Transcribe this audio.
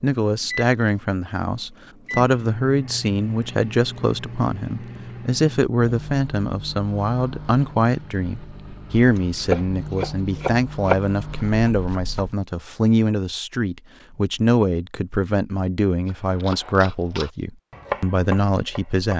Nicholas, staggering from the house, thought of the hurried scene which had just closed upon him, as if it were the phantom of some wild, unquiet dream. "Hear me," said Nicholas, "and be thankful I have enough command over myself not to fling you into the street, which no aid could prevent my doing if I once grappled with you, by the knowledge he possessed.